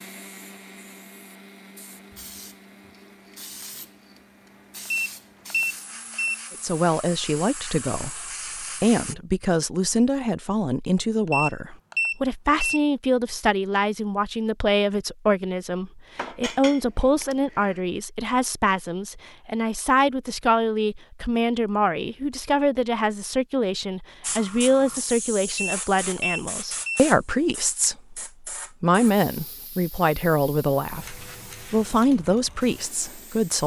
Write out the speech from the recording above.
So well as she liked to go, and because Lucinda had fallen into the water. What a fascinating field of study lies in watching the play of its organism. It owns a pulse and an arteries, it has spasms, and I side with the scholarly Commander Maury, who discovered that it has a circulation as real as the circulation of blood in animals. They are priests. My men, replied Harold with a laugh, will find those priests good souls.